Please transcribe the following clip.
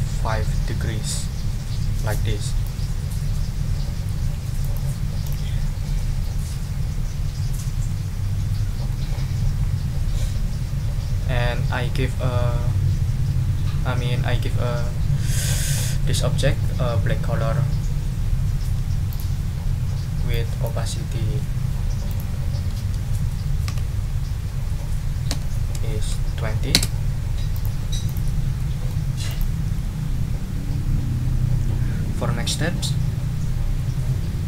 5 degrees like this. And I give this object a black color with opacity is 20. For next steps,